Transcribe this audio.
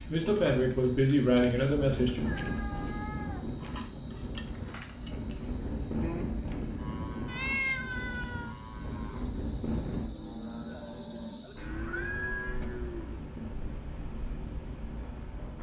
Mr. Fenwick was busy writing another message to me.